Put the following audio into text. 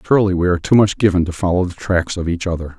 Truly, we are too much given to follow the tracks of each other.